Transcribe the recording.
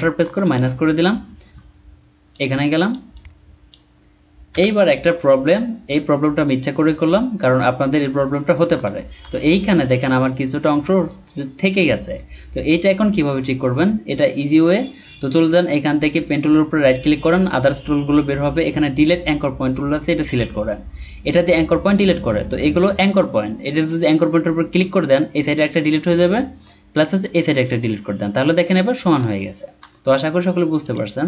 Press করে minus করে দিলাম, এখানে গেলাম। এইবার একটা প্রবলেম, এই প্রবলেমটা আমি ইচ্ছা করে করলাম কারণ আপনাদের এই প্রবলেমটা হতে পারে। তো এইখানে দেখেন আমার কিছুটা অংশ থেকে গেছে। তো এইটা এখন কিভাবে ঠিক করবেন, এটা ইজি ওয়ে। তো চলে যান এখান থেকে পেন টুলের উপরে রাইট ক্লিক করেন, আদার্স টুলগুলো বের হবে, এখানে ডিলিট অ্যাঙ্কর পয়েন্ট টুল আছে, এটা সিলেক্ট করেন, এটা দিয়ে অ্যাঙ্কর পয়েন্ট ডিলিট করে। তো এগুলো অ্যাঙ্কর পয়েন্ট, এটা যদি অ্যাঙ্কর পয়েন্টের উপর ক্লিক করে দেন এই সাইডে একটা ডিলিট হয়ে যাবে, প্লাস হচ্ছে এই সাইডে একটা ডিলিট করে দেন, তাহলে দেখেন এবার সমান হয়ে গেছে। তো আশা করি সকলে বুঝতে পারছেন।